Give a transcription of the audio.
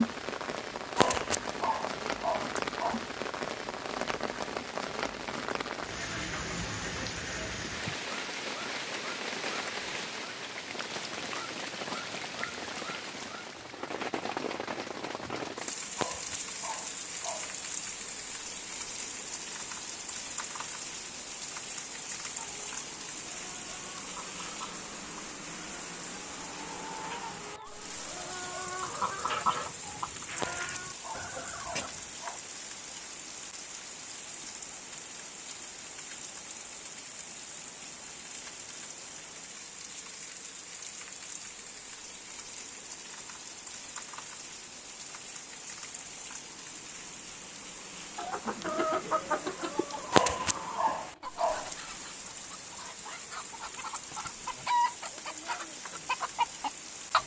(no speech)